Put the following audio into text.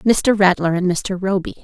Mr. Rattler and Mr. Roby.